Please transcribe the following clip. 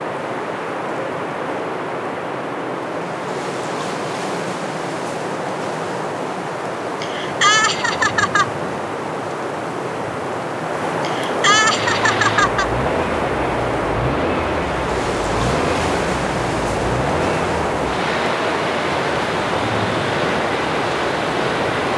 (no speech)